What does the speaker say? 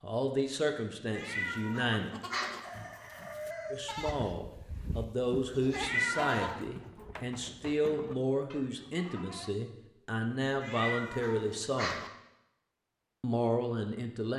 All these circumstances united, the small of those whose society, and still more whose intimacy, I now voluntarily sought. Moral and intellectual